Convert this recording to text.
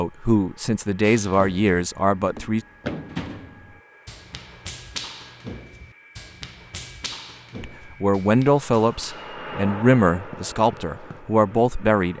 who, since the days of our years, are but 3 were Wendell Phillips and Rimmer the sculptor, who are both buried